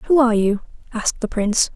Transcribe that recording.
"Who are you?" asked the prince.